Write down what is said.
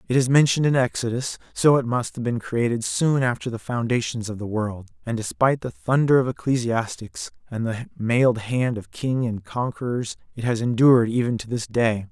It is mentioned in Exodus, so it must have been created soon after the foundations of the world. And despite the thunder of ecclesiastics and the mailed hand of king and conquerors, it has endured even to this day.